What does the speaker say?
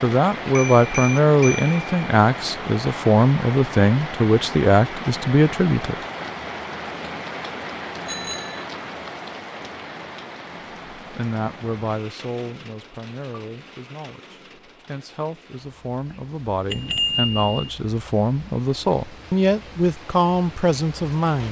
For that whereby primarily anything acts is a form of the thing to which the act is to be attributed. And that whereby the soul knows primarily is knowledge. Hence health is a form of the body, and knowledge is a form of the soul. And yet with calm presence of mind.